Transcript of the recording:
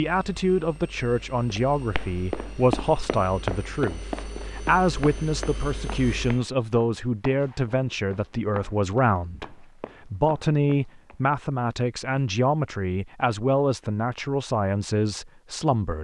The attitude of the Church on geography was hostile to the truth, as witnessed the persecutions of those who dared to venture that the earth was round. Botany, mathematics, and geometry, as well as the natural sciences, slumbered.